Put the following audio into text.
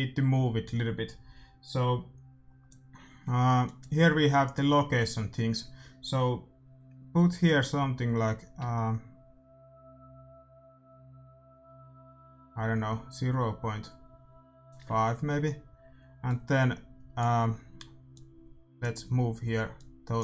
need to move it a little bit. So here we have the location things. So put here something like I don't know, 0.5 maybe, and then let's move here